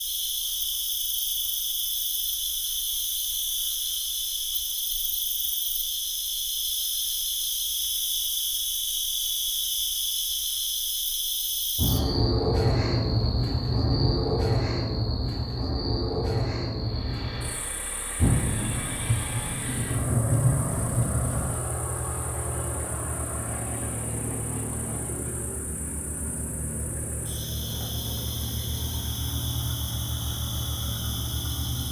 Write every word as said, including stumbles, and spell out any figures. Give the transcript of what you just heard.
(no speech)